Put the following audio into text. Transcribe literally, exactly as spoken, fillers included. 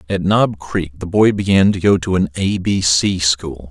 At Knob Creek, the boy began to go to an A B C school.